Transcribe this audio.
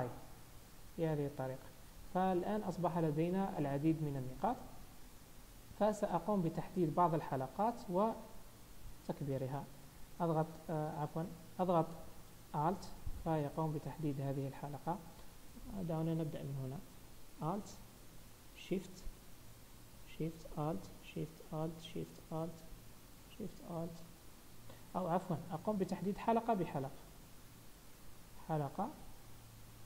بهذه الطريقة. فالآن أصبح لدينا العديد من النقاط، فسأقوم بتحديد بعض الحلقات وتكبيرها. أضغط Alt فيقوم بتحديد هذه الحلقة. دعونا نبدأ من هنا. Alt Shift Alt Shift Alt Shift Alt Shift Alt، أو عفوا أقوم بتحديد حلقة بحلقة، حلقة